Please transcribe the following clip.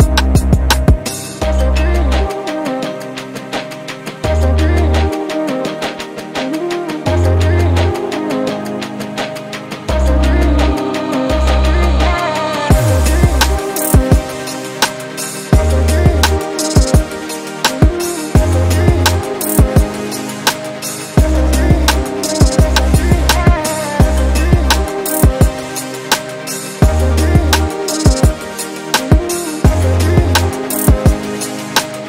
(no speech)